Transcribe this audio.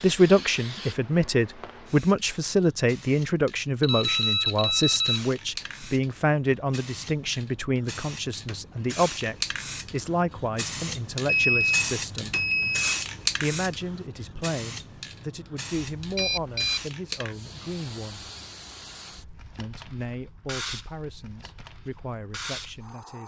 This reduction, if admitted, would much facilitate the introduction of emotion into our system, which, being founded on the distinction between the consciousness and the object, is likewise an intellectualist system. He imagined, it is plain, that it would do him more honour than his own green one. Nay, all comparisons require reflection, that is,